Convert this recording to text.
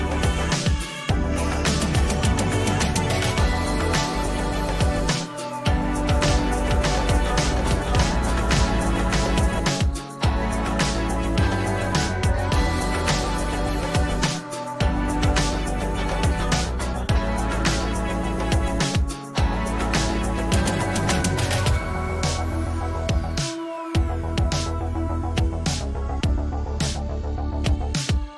(no speech)